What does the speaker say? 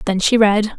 Then she read,